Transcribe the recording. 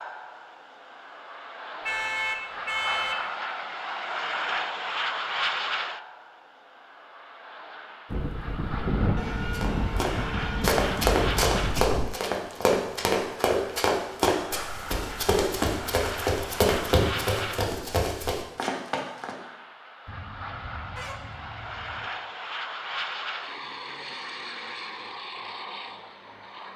(no speech)